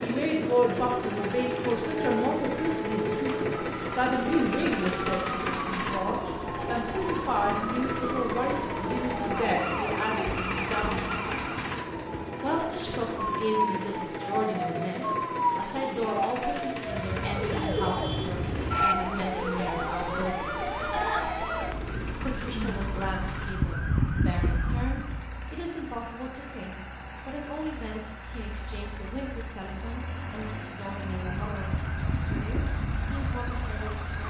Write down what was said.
Wait for wait for such a multiplicity of people doesn't mean radius is large. Can 45 mean overweight mean that he added example? While Tishkov was gazing at this extraordinary nest, a side door opened and they entered the house of torture and had Mesmer outdoors. Petrushka was glad to see them. Baron returned. It is impossible to say, but at all events he exchanged a wink with Selifan, and with his own name morose exterior, seemed momentarily to